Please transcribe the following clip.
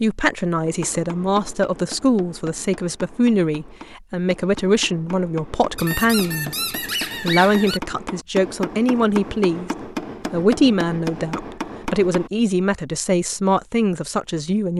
You patronise, he said, a master of the schools for the sake of his buffoonery, and make a rhetorician one of your pot companions, allowing him to cut his jokes on anyone he pleased. A witty man, no doubt, but it was an easy matter to say smart things of such as you and your